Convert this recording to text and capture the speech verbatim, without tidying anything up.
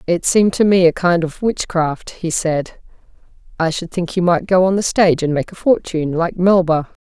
"It seemed to me a kind of witchcraft," he said. "I should think you might go on the stage and make a fortune, like Melba."